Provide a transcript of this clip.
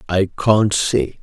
I can't say.